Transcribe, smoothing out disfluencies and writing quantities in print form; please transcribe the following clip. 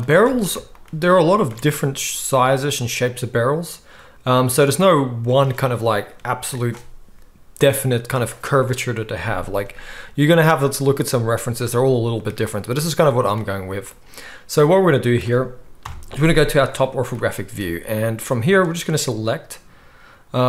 Barrels, there are a lot of different sizes and shapes of barrels. So there's no one kind of like absolute definite kind of curvature that they have. Like, you're gonna have to look at some references, they're all a little bit different, but this is kind of what I'm going with. So what we're gonna do here is we're gonna go to our top orthographic view, and from here we're just gonna select